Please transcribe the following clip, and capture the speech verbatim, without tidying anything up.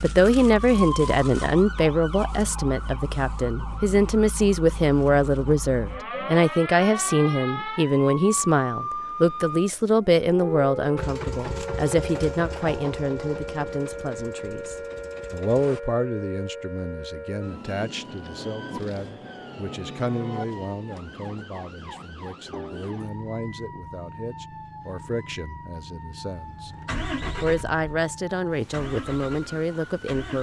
But though he never hinted at an unfavorable estimate of the captain, his intimacies with him were a little reserved, and I think I have seen him, even when he smiled, look the least little bit in the world uncomfortable, as if he did not quite enter into the captain's pleasantries. The lower part of the instrument is again attached to the silk thread, which is cunningly wound on combed bobbins from which the balloon unwinds it without hitch or friction as it ascends. For his eye rested on Rachel with a momentary look of inquiry.